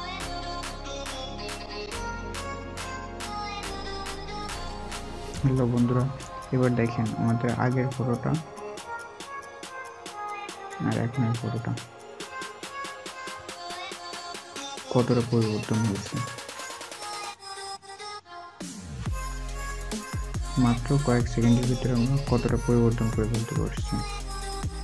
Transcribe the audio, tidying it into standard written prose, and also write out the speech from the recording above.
Hello বন্ধুরা, এবার দেখেন আমাদের আগের ফটোটা আর এখনের ফটোটা কতটা পরিবর্তন হয়েছে। মাত্র কয়েক সেকেন্ডের ভিতরে আমরা কতটা পরিবর্তন করে ফেলতে পারছি।